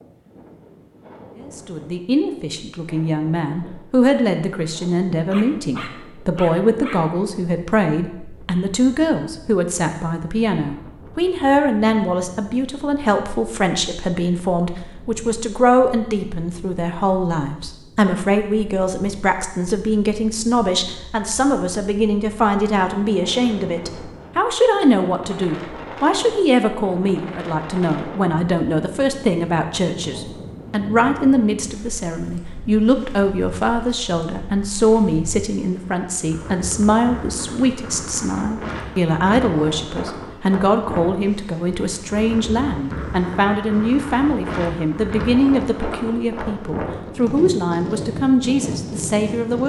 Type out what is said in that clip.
There stood the inefficient-looking young man who had led the Christian Endeavour meeting, the boy with the goggles who had prayed, and the two girls who had sat by the piano. Between her and Nan Wallace a beautiful and helpful friendship had been formed, which was to grow and deepen through their whole lives. I'm afraid we girls at Miss Braxton's have been getting snobbish, and some of us are beginning to find it out and be ashamed of it. How should I know what to do? Why should he ever call me, I'd like to know, when I don't know the first thing about churches? And right in the midst of the ceremony, you looked over your father's shoulder and saw me sitting in the front seat and smiled the sweetest smile. Healer idol worshippers, and God called him to go into a strange land and founded a new family for him, the beginning of the peculiar people, through whose line was to come Jesus, the Saviour of the world.